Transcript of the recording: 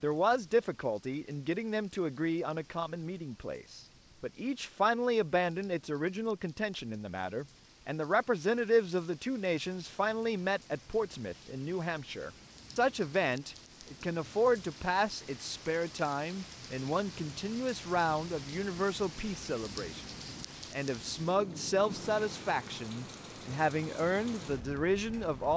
There was difficulty in getting them to agree on a common meeting place, but each finally abandoned its original contention in the matter, and the representatives of the two nations finally met at Portsmouth in New Hampshire. Such event can afford to pass its spare time in one continuous round of universal peace celebrations, and of smug self-satisfaction in having earned the derision of all